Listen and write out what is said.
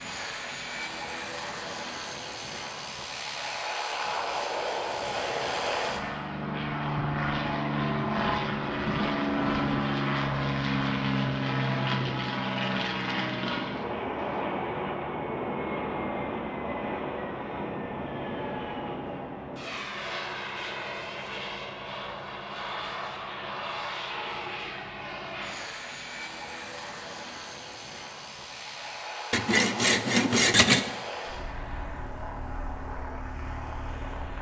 (no speech)